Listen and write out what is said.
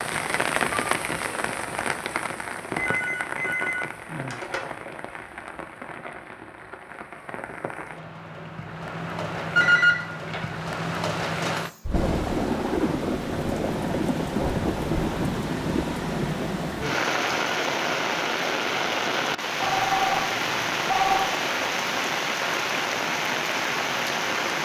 (no speech)